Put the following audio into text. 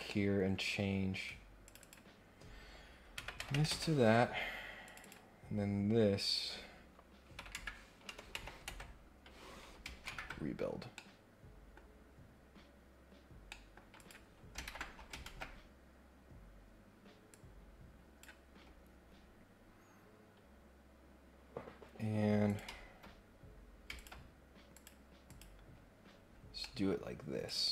here and change this to that, and then this rebuild. And let's do it like this.